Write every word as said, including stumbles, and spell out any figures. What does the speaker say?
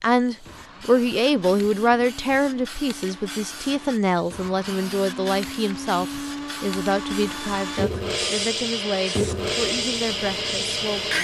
And were he able, he would rather tear him to pieces with his teeth and nails than let him enjoy the life he himself is about to be deprived of. The victim's legs were eating their breakfast while